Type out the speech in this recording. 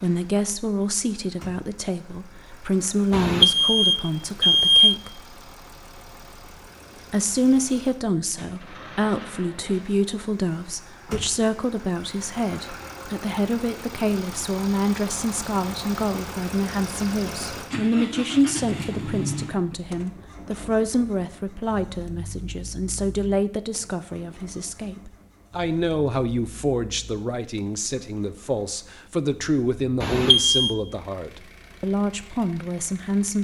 When the guests were all seated about the table, Prince Milan was called upon to cut the cake. As soon as he had done so, out flew 2 beautiful doves, which circled about his head. At the head of it the caliph saw a man dressed in scarlet and gold riding a handsome horse. When the magician sent for the prince to come to him, the frozen breath replied to the messengers and so delayed the discovery of his escape. I know how you forged the writing, setting the false for the true within the holy symbol of the heart. A large pond where some handsome